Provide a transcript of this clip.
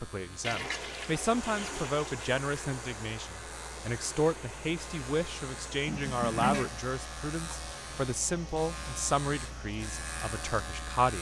typically exempt, may sometimes provoke a generous indignation, and extort the hasty wish of exchanging our elaborate jurisprudence for the simple and summary decrees of a Turkish Qadi.